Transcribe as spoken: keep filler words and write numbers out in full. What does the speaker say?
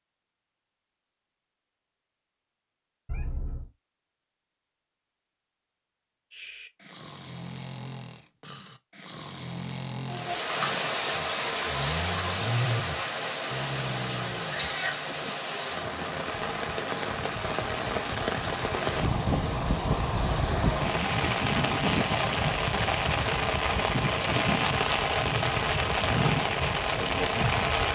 (no speech)